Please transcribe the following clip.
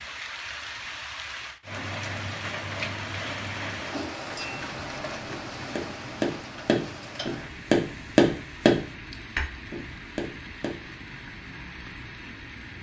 (no speech)